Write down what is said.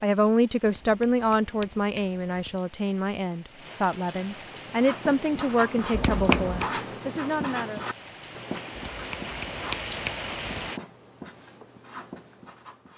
I have only to go stubbornly on towards my aim, and I shall attain my end, thought Levin. And it's something to work and take trouble for. This is not a matter of...